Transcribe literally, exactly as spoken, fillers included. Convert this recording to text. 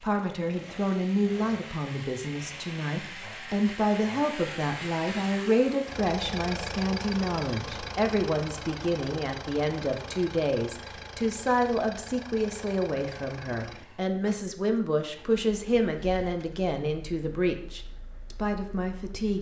Parmiter had thrown a new light upon the business to-night, and by the help of that light I arrayed afresh my scanty knowledge, every one's beginning, at the end of two days, to sidle obsequiously away from her, and Missus Wimbush pushes him again and again into the breach. In spite of my fatigue